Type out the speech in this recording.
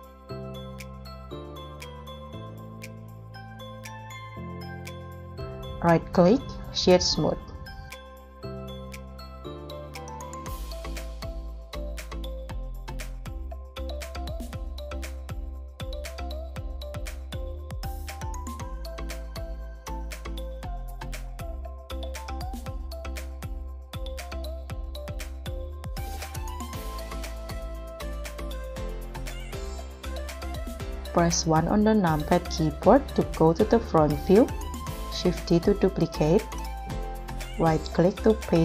Right-click, Shade Smooth. Press 1 on the numpad keyboard to go to the front view. Shift D to duplicate. Right-click to paste.